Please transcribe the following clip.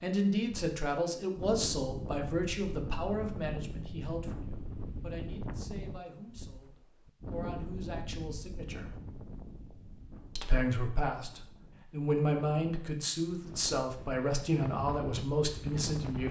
And indeed, said Traddles, it was sold by virtue of the power of management he held for you, but I needn't say by whom sold, or on whose actual signature. Pangs were past, and when my mind could soothe itself by resting on all that was most innocent and beautiful,